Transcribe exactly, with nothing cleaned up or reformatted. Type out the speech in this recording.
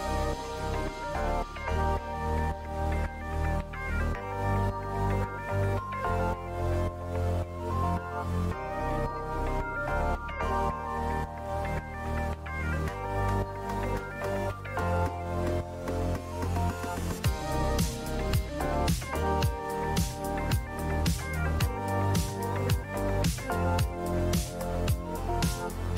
(no speech)